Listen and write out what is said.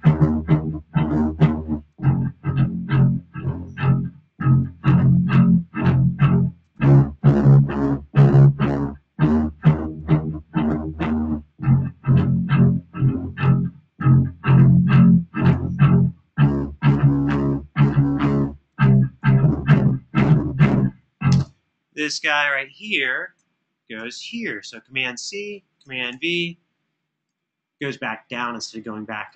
This guy right here goes here. So Command C, Command V goes back down instead of going back